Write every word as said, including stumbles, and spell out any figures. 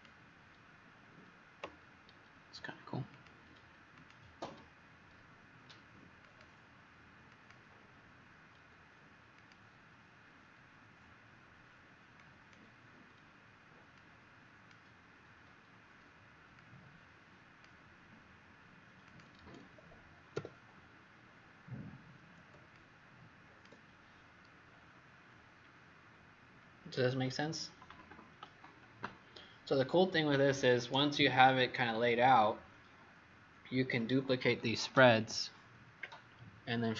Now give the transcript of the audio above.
It's kind of cool. Does this make sense? So the cool thing with this is once you have it kind of laid out, you can duplicate these spreads and then